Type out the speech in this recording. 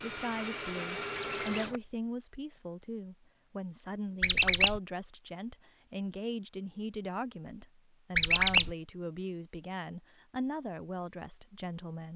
The sky was blue, and everything was peaceful too, when suddenly a well-dressed gent engaged in heated argument, and roundly to abuse began another well-dressed gentleman.